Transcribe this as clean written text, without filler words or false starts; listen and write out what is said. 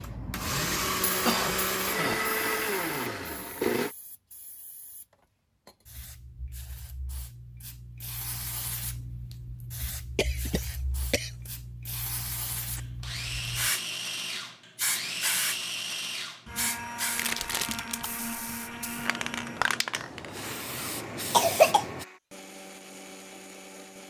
(no speech)